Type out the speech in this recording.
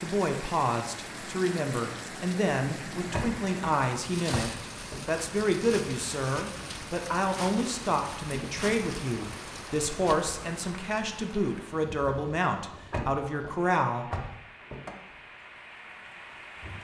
The boy paused to remember, and then, with twinkling eyes, he mimicked, "That's very good of you, sir, but I'll only stop to make a trade with you. This horse and some cash to boot for a durable mount out of your corral."